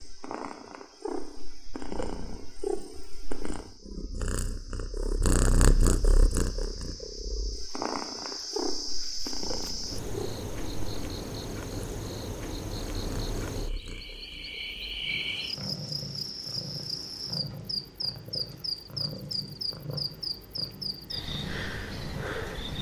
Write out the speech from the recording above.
(no speech)